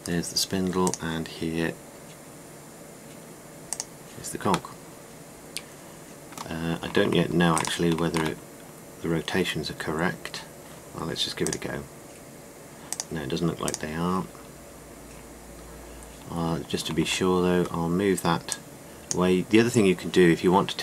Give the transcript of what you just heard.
There's the spindle, and here is the cog. I don't yet know actually whether the rotations are correct. Well, let's just give it a go. No, it doesn't look like they are. Just to be sure though, I'll move that away. The other thing you can do if you want to